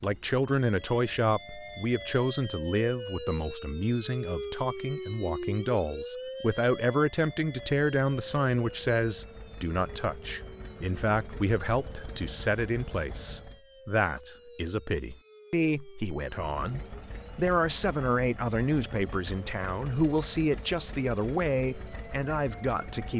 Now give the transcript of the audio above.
Like children in a toy shop, we have chosen to live with the most amusing of talking and walking dolls, without ever attempting to tear down the sign which says, "Do not touch." In fact, we have helped to set it in place. That is a pity. He went on. There are 7 or 8 other newspapers in town who will see it just the other way, and I've got to keep